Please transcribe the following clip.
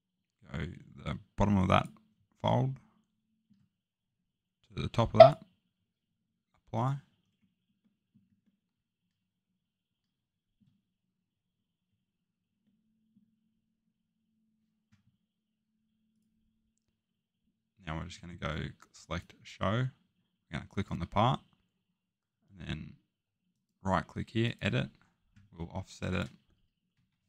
go the bottom of that fold to the top of that, apply. Now we're just going to go select show. We're going to click on the part and then right click here, edit. We'll offset it